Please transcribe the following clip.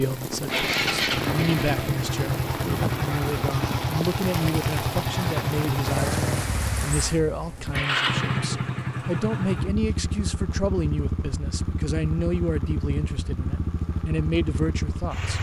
etc. I'm leaning back in this chair. I'm looking at me with an affection that made his eyes red, and his hair all kinds of shapes. I don't make any excuse for troubling you with business, because I know you are deeply interested in it, and it may divert your thoughts.